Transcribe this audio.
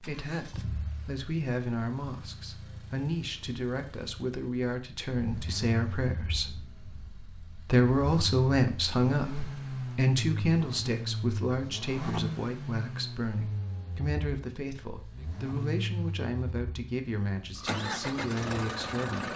It hath, as we have in our mosques, a niche to direct us whither we are to turn to say our prayers. There were also lamps hung up, and 2 candlesticks with large tapers of white wax burning. Commander of the Faithful, the relation which I am about to give your Majesty is singularly extraordinary.